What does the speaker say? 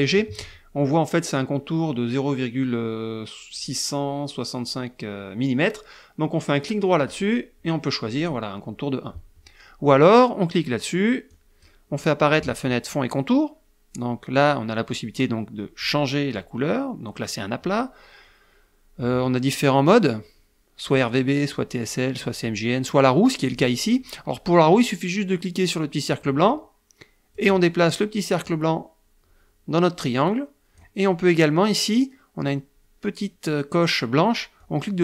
léger. On voit en fait c'est un contour de 0,665 mm. Donc on fait un clic droit là-dessus et on peut choisir voilà, un contour de 1. Ou alors on clique là-dessus, on fait apparaître la fenêtre fond et contour. Donc là on a la possibilité donc, de changer la couleur. Donc là c'est un aplat. On a différents modes, soit RVB, soit TSL, soit CMJN, soit la roue, ce qui est le cas ici. Alors pour la roue il suffit juste de cliquer sur le petit cercle blanc et on déplace le petit cercle blanc dans notre triangle. Et on peut également ici, on a une petite coche blanche, on clique